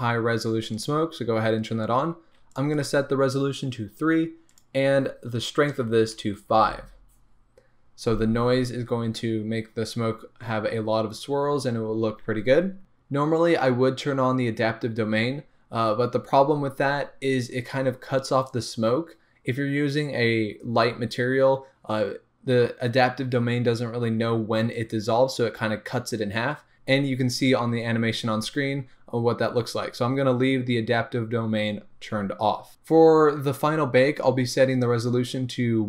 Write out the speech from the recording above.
high resolution smoke, so go ahead and turn that on. I'm going to set the resolution to 3 and the strength of this to 5. So the noise is going to make the smoke have a lot of swirls and it will look pretty good. Normally I would turn on the adaptive domain, but the problem with that is it kind of cuts off the smoke. If you're using a light material, the adaptive domain doesn't really know when it dissolves, so it kind of cuts it in half. And you can see on the animation on screen what that looks like. So I'm going to leave the adaptive domain turned off. For the final bake, I'll be setting the resolution to